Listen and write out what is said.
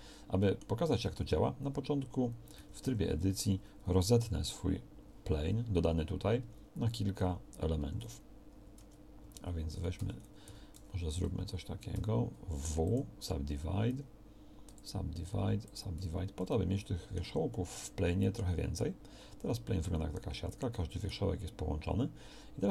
Aby pokazać, jak to działa, na początku w trybie edycji rozetnę swój plane, dodany tutaj, na kilka elementów. A więc weźmy, może zróbmy coś takiego, w, subdivide, po to, aby mieć tych wierzchołków w plane trochę więcej. Teraz plane wygląda jak taka siatka, każdy wierzchołek jest połączony.